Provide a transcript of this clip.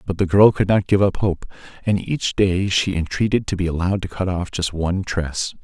But the girl could not give up hope, and each day she entreated to be allowed to cut off just one tress.